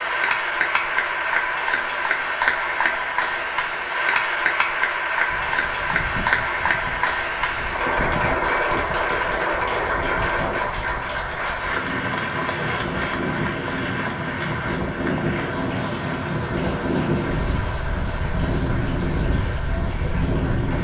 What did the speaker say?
(no speech)